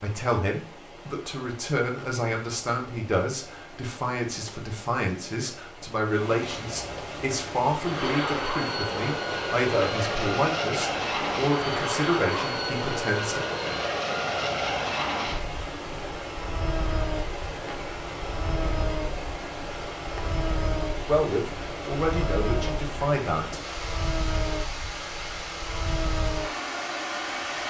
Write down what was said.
I tell him, that to return, as I understand he does, defiances for defiances to my relations is far from being a proof of me, either of his politeness, or of the consideration he pretends to Wellwith already know that you defy that.